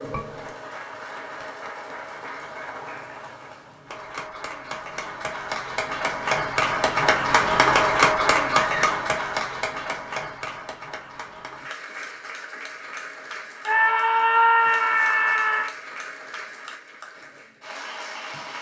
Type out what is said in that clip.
(no speech)